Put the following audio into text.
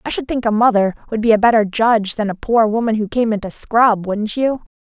I should think a mother would be a better judge than a poor woman who came into scrub, wouldn't you?